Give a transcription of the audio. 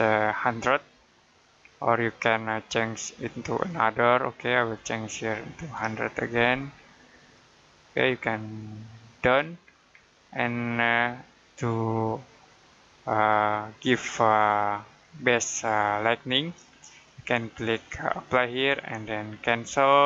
100, or you can change into another. Okay, I will change here into 100 again. Okay, you can done, and to give best lightning, you can click apply here and then cancel.